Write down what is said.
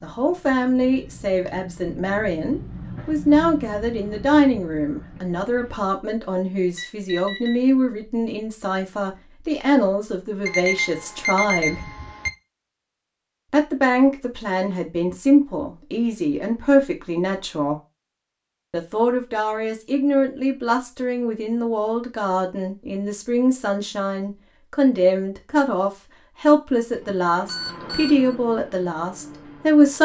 The whole family, save absent Marian, was now gathered in the dining room, another apartment on whose physiognomy were written in cipher the annals of the vivacious tribe. At the Bank the plan had been simple, easy, and perfectly natural. The thought of Darius ignorantly blustering within the walled garden in the spring sunshine, condemned, cut off, helpless at the last, pitiable at the last, there was so